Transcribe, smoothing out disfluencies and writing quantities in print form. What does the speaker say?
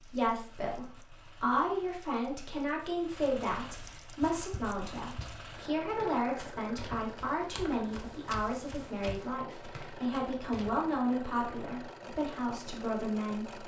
Yes, Bill. I, your friend, cannot gainsay that, must acknowledge that. Here had Alaric spent by far too many of the hours of his married life, and had become well known and popular, open housed to brother men.